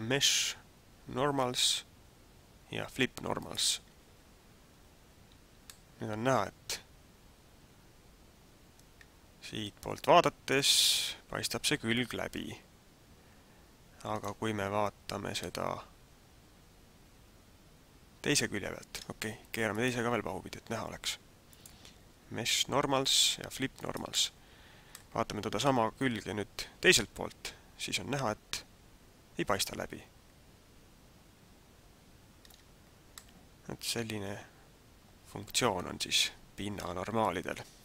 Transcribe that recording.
mesh normals ja flip normals. Nüüd on näha, et siit poolt vaadates paistab see külg läbi. Aga kui me vaatame seda teise külje pealt, okei, keerame teise ka veel pahupidi, et näha oleks. Mesh normals ja flip normals. Vaatame teda sama külge nüüd teiselt poolt, siis on näha, et ei paista läbi. Et selline funktsioon on siis pinna normaalidel.